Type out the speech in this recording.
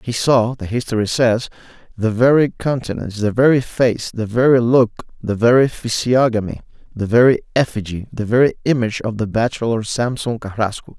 He saw, the history says, the very countenance, the very face, the very look, the very physiognomy, the very effigy, the very image of the bachelor Samson Carrasco.